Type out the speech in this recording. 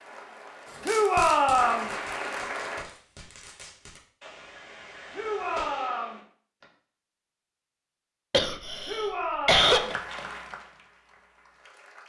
(no speech)